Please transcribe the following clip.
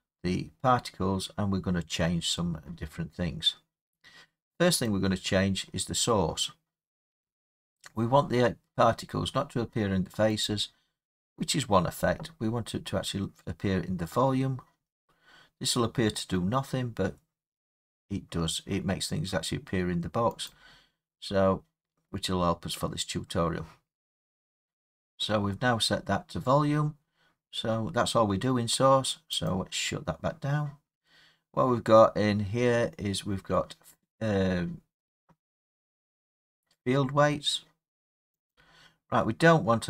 the particles, and we're going to change some different things. First thing we're going to change is the source. We want the particles not to appear in the faces, which is one effect. We want it to actually appear in the volume. This will appear to do nothing, but it does. It makes things actually appear in the box, so which will help us for this tutorial. So we've now set that to volume. So that's all we do in source. So let's shut that back down. What we've got in here is we've got field weights. Right, we don't want